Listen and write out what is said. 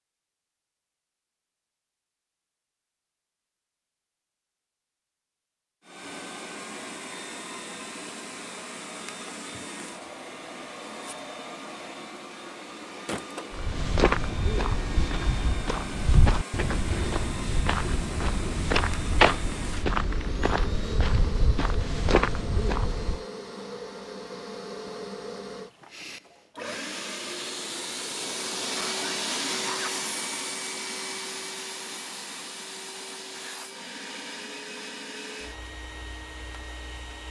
(no speech)